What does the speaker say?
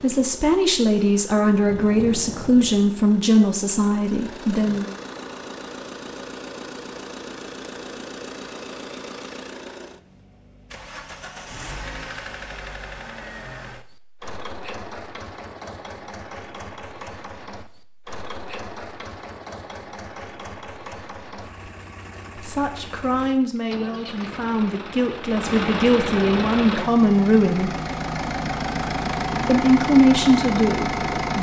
as the Spanish ladies are under a greater seclusion from general society than such crimes may well confound the guiltless with the guilty in one common ruin. An inclination to do